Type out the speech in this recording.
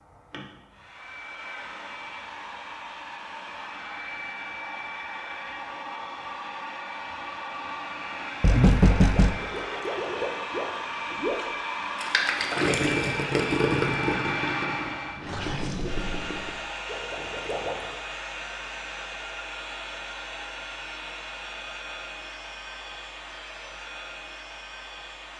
(no speech)